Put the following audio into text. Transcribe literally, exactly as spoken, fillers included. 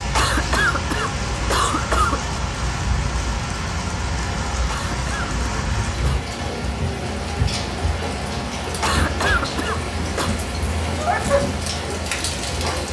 (no speech)